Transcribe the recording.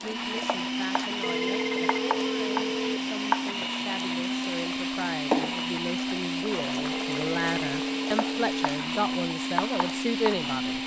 Witnessing fashion artists that trying to do something fabulous or impropriety would be most endearing to the latter. M. Fletcher got one to sell that would suit anybody.